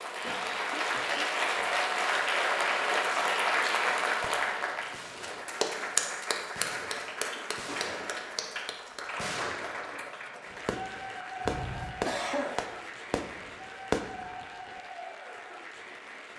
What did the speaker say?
(no speech)